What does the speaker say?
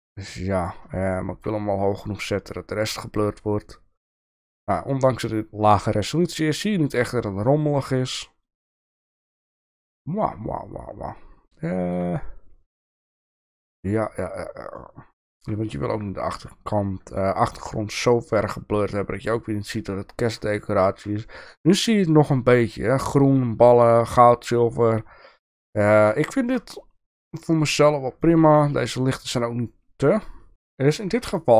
Dus ja, maar ik wil hem wel hoog genoeg zetten dat de rest geblurred wordt. Nou, ondanks dat het lage resolutie is, zie je niet echt dat het rommelig is. Ja. Want je wil ook niet de achtergrond zo ver geblurred hebben dat je ook weer niet ziet dat het kerstdecoratie is. Nu zie je het nog een beetje, hè? Groen, ballen, goud, zilver. Ik vind dit voor mezelf wel prima. Deze lichten zijn ook niet te. Dus in dit geval